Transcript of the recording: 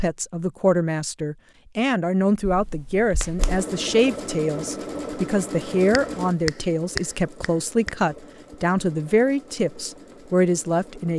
pets of the quartermaster and are known throughout the garrison as the shaved tails because the hair on their tails is kept closely cut down to the very tips where it is left in a